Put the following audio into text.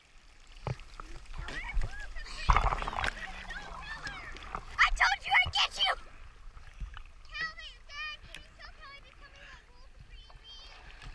(no speech)